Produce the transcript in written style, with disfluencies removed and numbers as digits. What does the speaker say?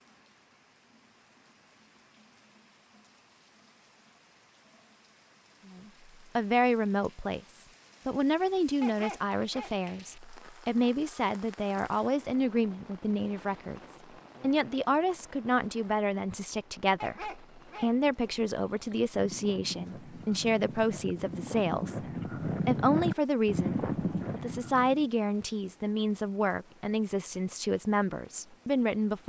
A very remote place. But whenever they do notice Irish affairs, it may be said that they are always in agreement with the native records. And yet the artists could not do better than to stick together, hand their pictures over to the association, and share the proceeds of the sales, if only for the reason that the society guarantees the means of work and existence to its members. Been written before.